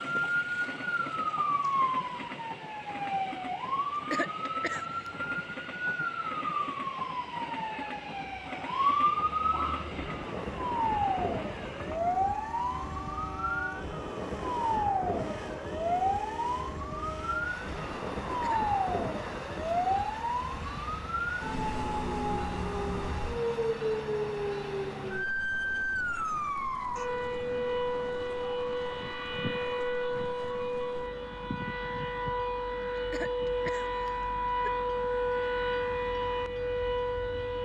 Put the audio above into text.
(no speech)